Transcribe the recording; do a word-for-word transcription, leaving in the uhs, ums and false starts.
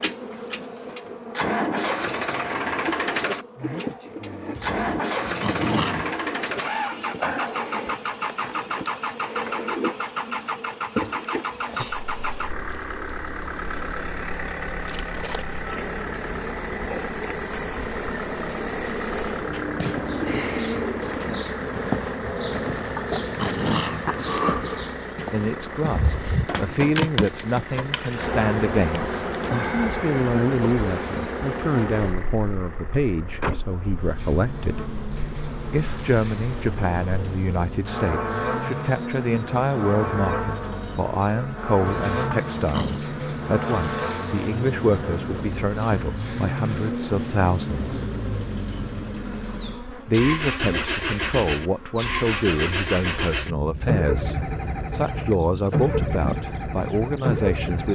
In its grasp, a feeling that nothing can stand against. Having learned a new lesson, I turned down the corner of the page so he'd recollected. If Germany, Japan, and the United States should capture the entire world market for iron, coal, and textiles, at once the English workers would be thrown idle by hundreds of thousands. These attempt to control what one shall do in his own personal affairs. Such laws are brought about by organizations